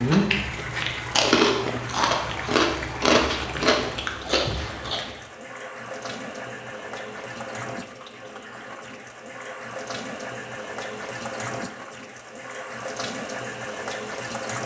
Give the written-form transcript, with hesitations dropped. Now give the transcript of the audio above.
Mhm.